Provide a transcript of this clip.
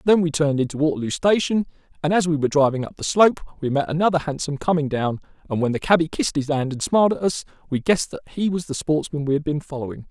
Then we turned into Waterloo Station, and as we were driving up the slope, we met another hansom coming down, and when the cabbie kissed his hand and smiled at us, we guessed that he was the sportsman we had been following.